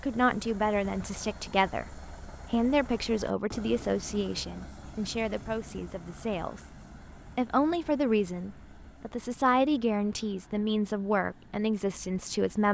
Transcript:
could not do better than to stick together, hand their pictures over to the association, and share the proceeds of the sales, if only for the reason that the society guarantees the means of work and existence to its members.